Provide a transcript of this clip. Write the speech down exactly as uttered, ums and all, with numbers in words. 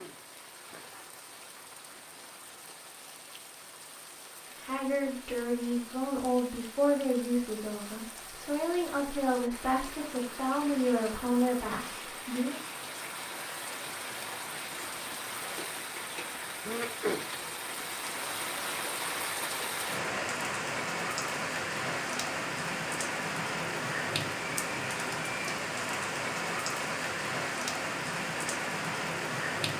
Haggard, dirty, grown old before their youth was over, toiling uphill with baskets of foul manure upon their backs.